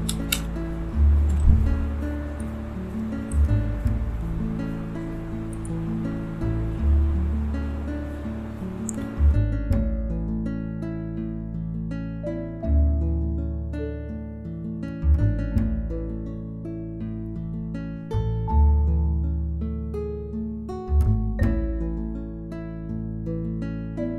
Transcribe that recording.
(no speech)